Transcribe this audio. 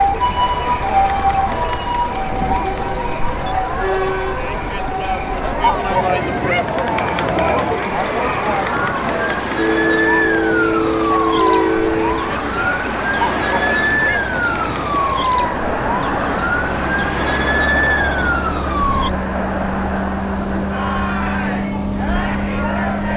(no speech)